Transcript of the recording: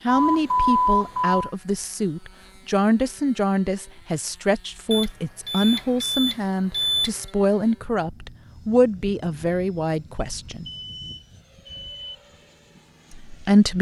How many people out of the suit, Jaundice and Jaundice has stretched forth its unwholesome hand to spoil and corrupt, would be a very wide question. And to